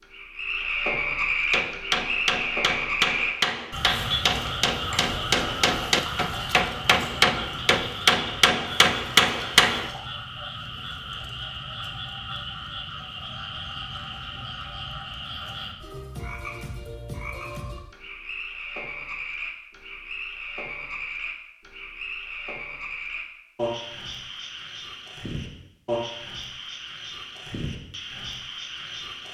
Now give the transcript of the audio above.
(no speech)